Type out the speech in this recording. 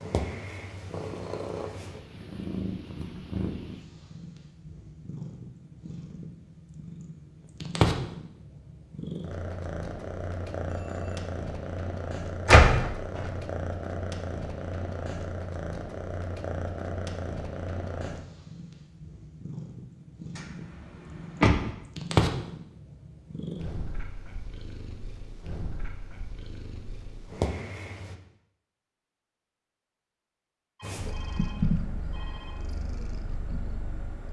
(no speech)